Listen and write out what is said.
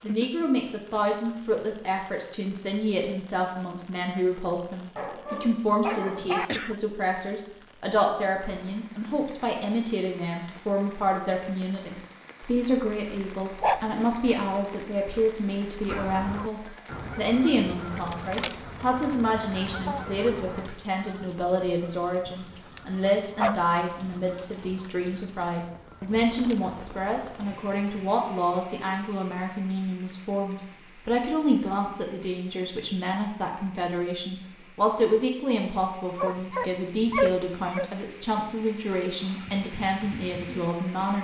The Negro makes 1,000 fruitless efforts to insinuate himself amongst men who repulse him. He conforms to the taste of his oppressors, adopts their opinions, and hopes by imitating them to form a part of their community. These are great evils, and it must be added that they appear to me to be irremediable. The Indian, on the contrary, has his imagination inflated with the pretended nobility of his origin, and lives and dies in the midst of these dreams of pride. I've mentioned in what spirit and according to what laws the Anglo-American Union was formed, but I could only glance at the dangers which menace that confederation, whilst it was equally impossible for me to give a detailed account of its chances of duration independently of its laws and manners.